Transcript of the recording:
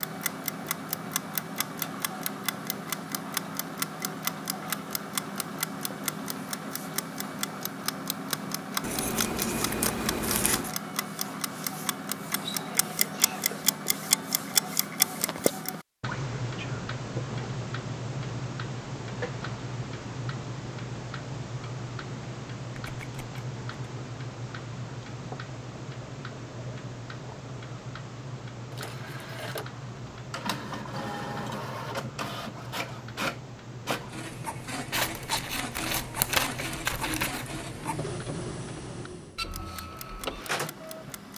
(no speech)